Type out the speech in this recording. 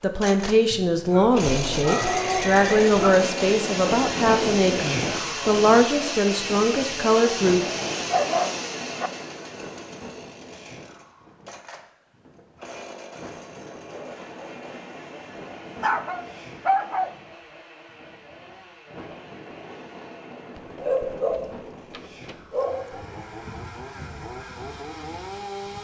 The plantation is long in shape, straggling over a space of about half an acre. The largest and strongest colored fruit